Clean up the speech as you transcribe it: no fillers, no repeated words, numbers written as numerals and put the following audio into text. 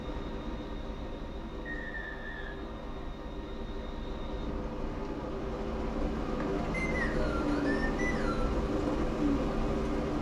(no speech)